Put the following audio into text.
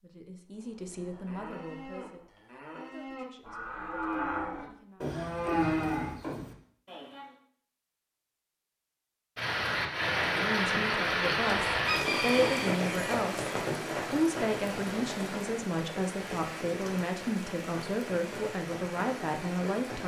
But it is easy to see that the mother will place it. Than they begin anywhere else. Whose vague apprehension is as much as the thought-ful or imaginative observer will ever arrive at in a lifetime.